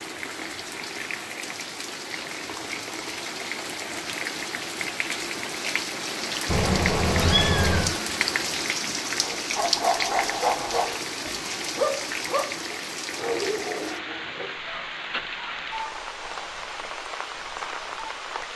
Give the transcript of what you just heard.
(no speech)